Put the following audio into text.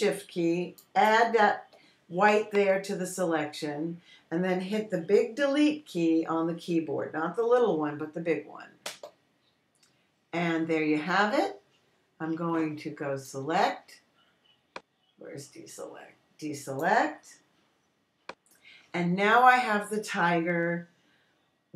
Shift key, add that white there to the selection, and then hit the big delete key on the keyboard. Not the little one, but the big one. And there you have it. I'm going to go select. Where's deselect? Deselect. And now I have the tiger